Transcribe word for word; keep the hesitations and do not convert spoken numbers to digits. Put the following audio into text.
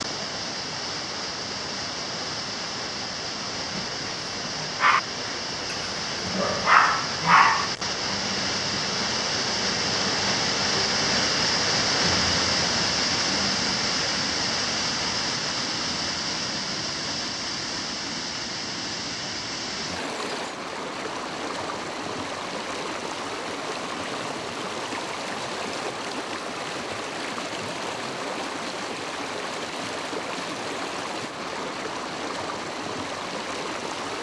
(no speech)